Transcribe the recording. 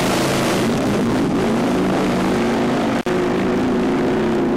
(no speech)